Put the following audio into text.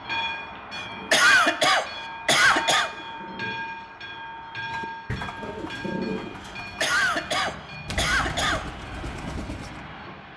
(no speech)